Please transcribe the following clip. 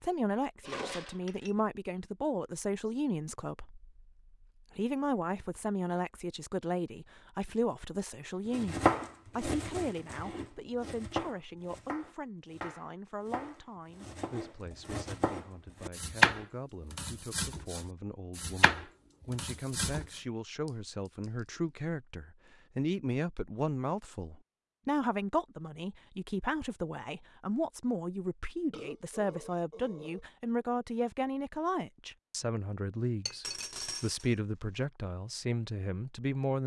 Semyon Alexeyevich said to me that you might be going to the ball at the Social Unions Club. Leaving my wife with Semyon Alexeyevich's good lady, I flew off to the Social Union. I see clearly now that you have been cherishing your unfriendly design for a long time. This place was said to be haunted by a cannibal goblin who took the form of an old woman. When she comes back, she will show herself in her true character and eat me up at one mouthful. Now, having got the money, you keep out of the way, and what's more, you repudiate the service I have done you in regard to Yevgeny Nikolaevich. 700 leagues. The speed of the projectile seemed to him to be more than